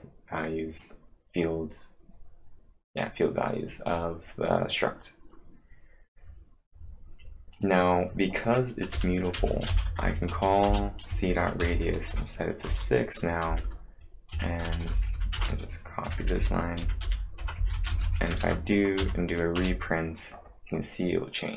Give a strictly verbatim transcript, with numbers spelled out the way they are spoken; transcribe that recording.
values, field, yeah, field values of the struct. Now, because it's mutable, I can call c.radius and set it to six now, and I'll just copy this line. And if I do and do a reprint, you can see it will change.